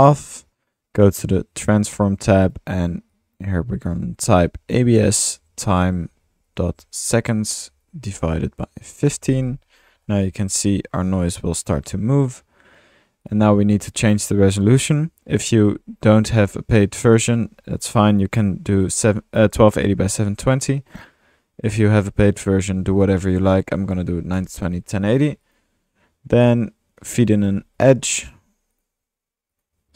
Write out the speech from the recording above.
off, go to the transform tab, and here we're going to type ABS time.seconds divided by 15. Now you can see our noise will start to move. And now we need to change the resolution. If you don't have a paid version, that's fine. You can do 1280 by 720. If you have a paid version, do whatever you like. I'm going to do 920 1080. Then feed in an edge.